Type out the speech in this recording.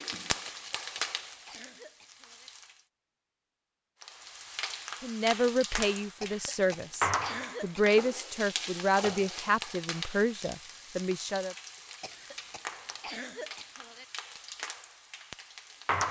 Can never repay you for this service. The bravest Turk would rather be a captive in Persia than be shut up.